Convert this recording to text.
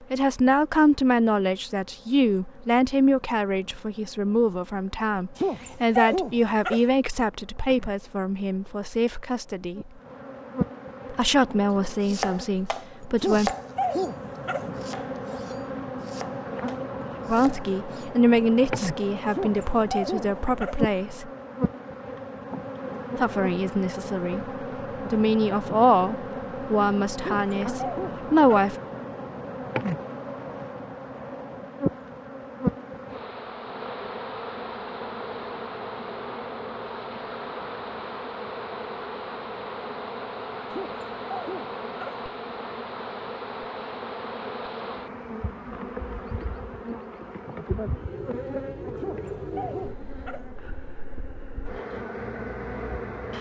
It has now come to my knowledge that you lent him your carriage for his removal from town, and that you have even accepted papers from him for safe custody. A short man was saying something, but when Vronsky and Magnitsky have been deported to their proper place, suffering is necessary. The meaning of all, one must harness. My wife